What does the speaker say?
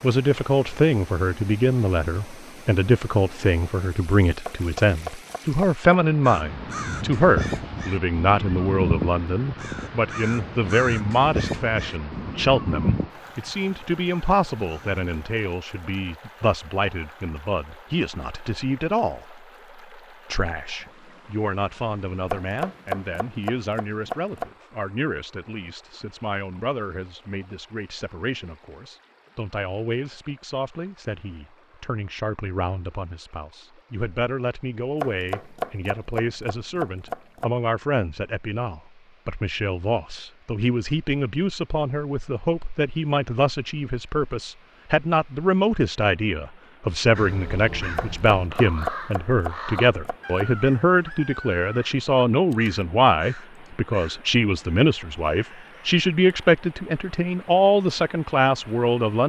was a difficult thing for her to begin the letter, and a difficult thing for her to bring it to its end. To her feminine mind, to her, living not in the world of London, but in the very modest fashion of Cheltenham, it seemed to be impossible that an entail should be thus blighted in the bud. He is not deceived at all. Trash. You are not fond of another man, and then he is our nearest relative. Our nearest, at least, since my own brother has made this great separation, of course. Don't I always speak softly? Said he, turning sharply round upon his spouse. You had better let me go away and get a place as a servant among our friends at Epinal. But Michel Voss, though he was heaping abuse upon her with the hope that he might thus achieve his purpose, had not the remotest idea of severing the connection which bound him and her together. The boy had been heard to declare that she saw no reason why, because she was the minister's wife, she should be expected to entertain all the second-class world of London.